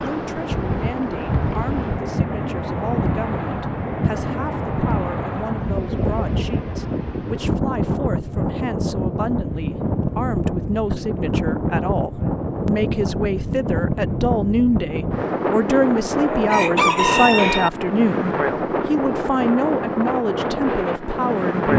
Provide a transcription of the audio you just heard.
No treasury mandate, armed with the signatures of all the government, has half the power of one of those broad sheets, which fly forth from hence so abundantly, armed with no signature at all, make his way thither at dull noonday, or during the sleepy hours of the silent afternoon. He would find no acknowledged temple of power and